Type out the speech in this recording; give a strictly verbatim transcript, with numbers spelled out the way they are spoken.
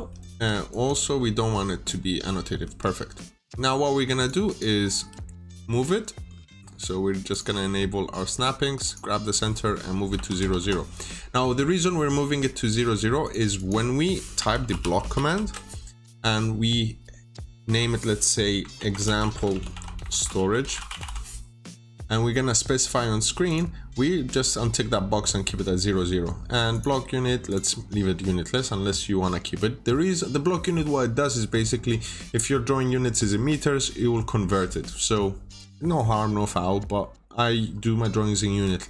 And also we don't want it to be annotated. Perfect. Now what we're gonna do is move it. So we're just gonna enable our snappings, grab the center and move it to zero, zero. Now the reason we're moving it to zero, zero is when we type the block command and we name it, let's say example storage, and we're gonna specify on screen, we just untick that box and keep it at zero, zero. And block unit, let's leave it unitless unless you wanna keep it. The reason the block unit, what it does is basically, if you're drawing units is in meters, it will convert it. So no harm, no foul, but I do my drawings in unit